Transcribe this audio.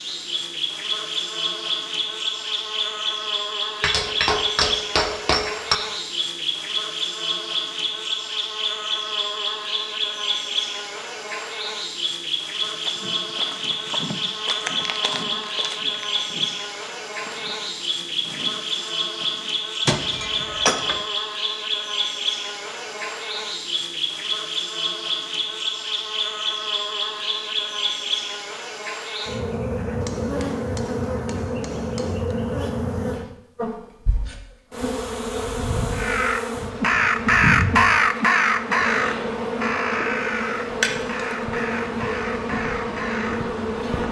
(no speech)